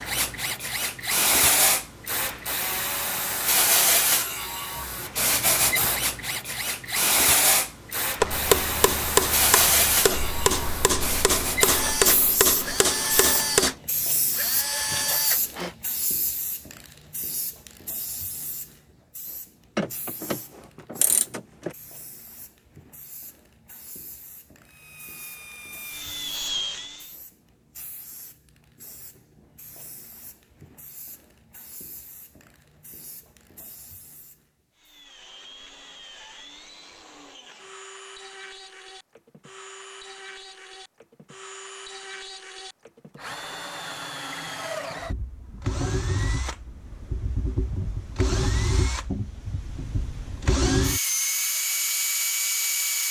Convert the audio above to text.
(no speech)